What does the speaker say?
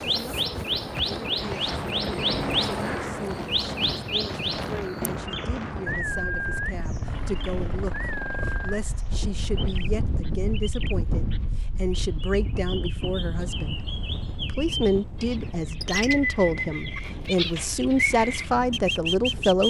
Sound of his cab to go and look, lest she should be yet again disappointed and should break down before her husband. Policeman did as Diamond told him, and was soon satisfied that the little fellow